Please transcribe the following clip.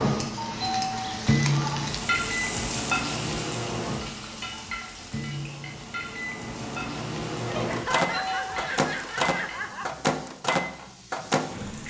(no speech)